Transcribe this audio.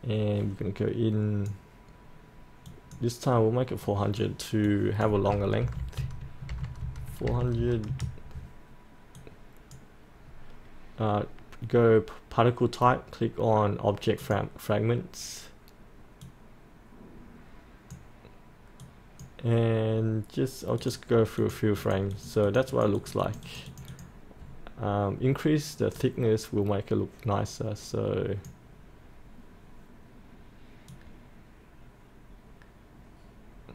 and we're going to go in. This time we'll make it 400 to have a longer length. 400. Go particle type, click on object fragments, and I'll just go through a few frames. So that's what it looks like. Increase the thickness will make it look nicer. So